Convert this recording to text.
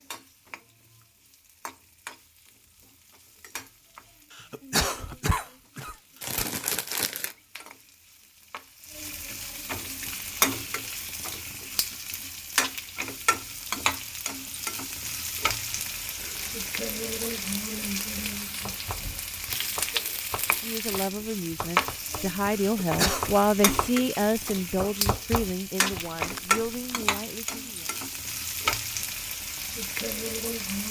Use a love of amusement to hide ill health, while they see us indulging freely in the one, yielding lightly to the other.